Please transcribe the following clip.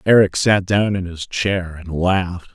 Eric sat down in his chair and laughed.